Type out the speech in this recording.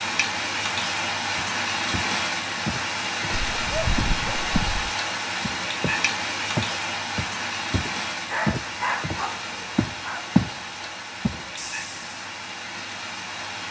(no speech)